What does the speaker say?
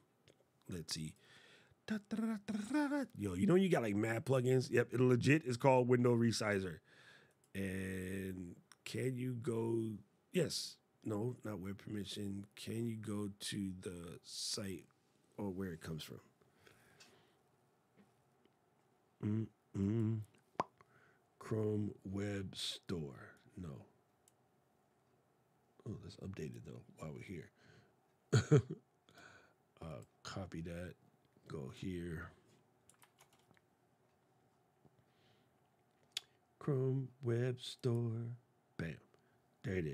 Let's see. Yo, you know you got like mad plugins? Yep, it legit is called Window Resizer. And can you go, yes, no, not web permission. Can you go to the site or where it comes from? Chrome Web Store. No. Oh, that's updated though while we're here. Copy that. Go here. Chrome Web Store. Bam. There it is.